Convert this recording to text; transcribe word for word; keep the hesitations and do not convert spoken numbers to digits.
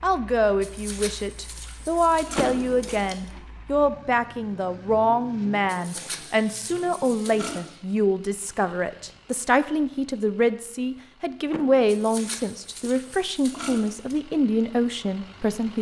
I'll go if you wish it, though I tell you again, you're backing the wrong man, and sooner or later you'll discover it." The stifling heat of the Red Sea had given way long since to the refreshing coolness of the Indian Ocean. Person